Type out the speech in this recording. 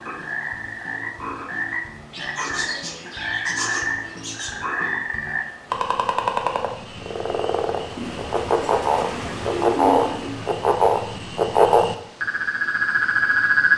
(no speech)